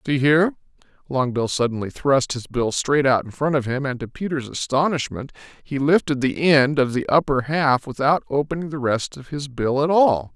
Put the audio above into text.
Do you hear?" Longbill suddenly thrust his bill straight out in front of him, and to Peter's astonishment, he lifted the end of the upper half without opening the rest of his bill at all.